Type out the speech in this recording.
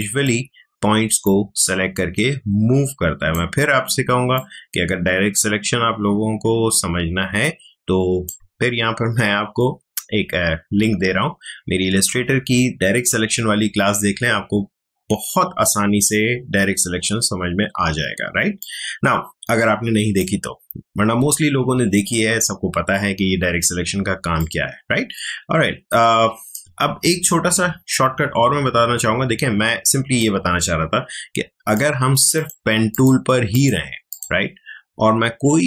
Usually points को select करके move करता है। मैं फिर आपसे कहूंगा कि अगर डायरेक्ट सिलेक्शन आप लोगों को समझना है तो फिर यहाँ पर मैं आपको एक लिंक दे रहा हूँ, मेरी इलस्ट्रेटर की डायरेक्ट सिलेक्शन वाली क्लास देख लें, आपको बहुत आसानी से डायरेक्ट सिलेक्शन समझ में आ जाएगा। राइट नाउ अगर आपने नहीं देखी तो, वरना मोस्टली लोगों ने देखी है, सबको पता है कि ये डायरेक्ट सिलेक्शन का काम क्या है। राइट ऑलराइट, अब एक छोटा सा शॉर्टकट और मैं बताना चाहूंगा। देखिए मैं सिंपली ये बताना चाह रहा था कि अगर हम सिर्फ पेन टूल पर ही रहें, राइट, और मैं कोई